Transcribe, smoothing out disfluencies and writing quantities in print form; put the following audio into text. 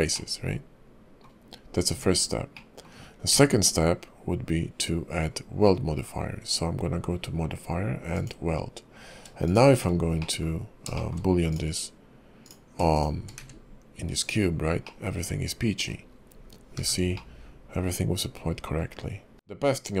spaces, right? That's the first step. The second step would be to add weld modifiers. So I'm going to go to modifier and weld. And now if I'm going to boolean this in this cube, right, everything is peachy. You see, everything was applied correctly. The best thing